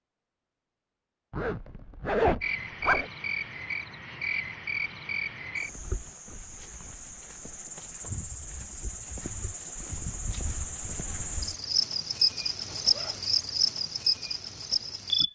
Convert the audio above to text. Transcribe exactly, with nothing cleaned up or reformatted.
(no speech)